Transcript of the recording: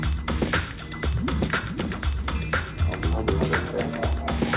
(no speech)